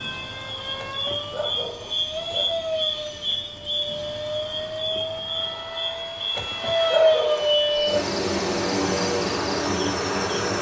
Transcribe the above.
(no speech)